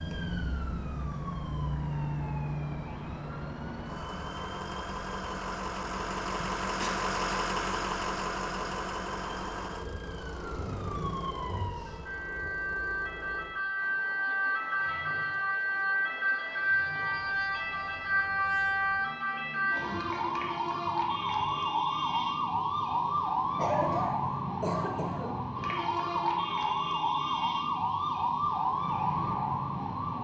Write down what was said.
(no speech)